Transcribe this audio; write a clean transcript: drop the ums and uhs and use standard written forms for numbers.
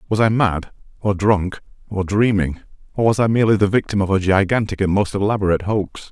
Was I mad, or drunk, or dreaming, or was I merely the victim of a gigantic and most elaborate hoax?